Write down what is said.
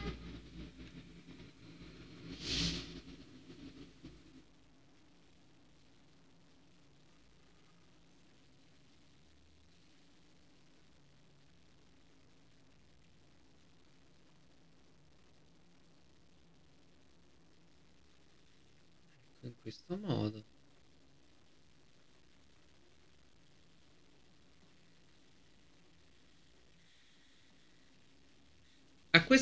In questo modo. A questo